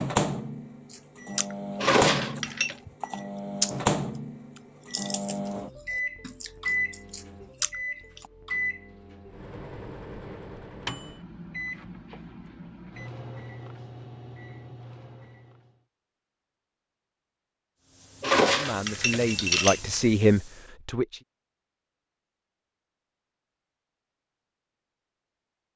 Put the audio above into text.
Man that a lady would like to see him, to which